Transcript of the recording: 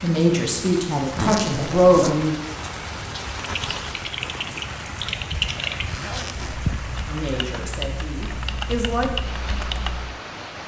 The major speech had a touch of the brogue. Major, said he, is like